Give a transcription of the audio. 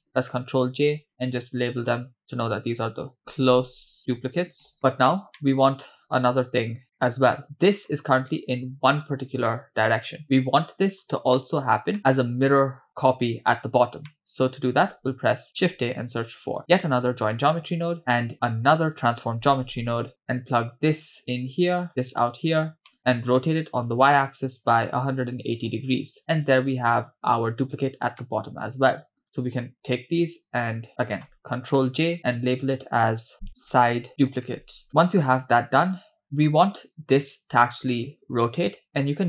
Press Ctrl J and just label them to know that these are the close duplicates. But now we want another thing as well. This is currently in one particular direction. We want this to also happen as a mirror copy at the bottom. So to do that, we'll press Shift A and search for yet another join geometry node and another transform geometry node and plug this in here, this out here, and rotate it on the y-axis by 180 degrees. And there we have our duplicate at the bottom as well. So we can take these and again, Ctrl J and label it as side duplicate. Once you have that done, we want this to actually rotate, and you can